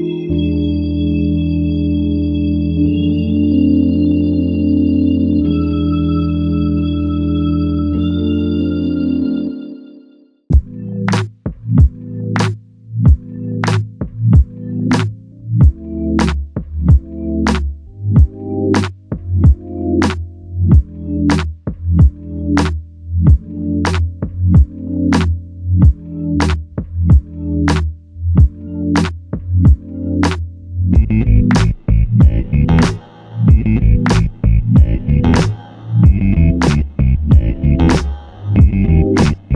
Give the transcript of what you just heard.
(no speech)